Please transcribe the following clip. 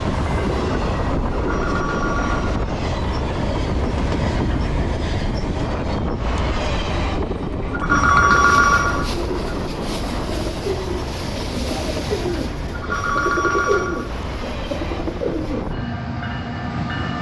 (no speech)